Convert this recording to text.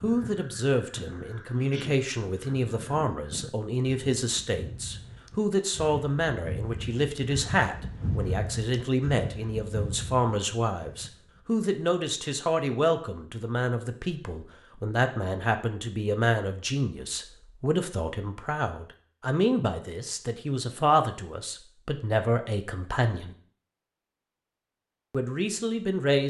Who that observed him in communication with any of the farmers on any of his estates? Who that saw the manner in which he lifted his hat when he accidentally met any of those farmers' wives? Who that noticed his hearty welcome to the man of the people when that man happened to be a man of genius, would have thought him proud? I mean by this that he was a father to us, but never a companion. Who had recently been raised